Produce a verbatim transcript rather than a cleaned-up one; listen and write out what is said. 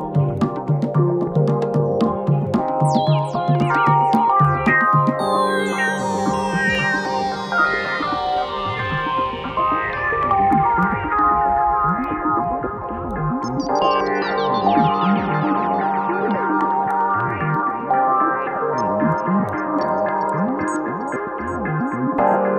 (no speech)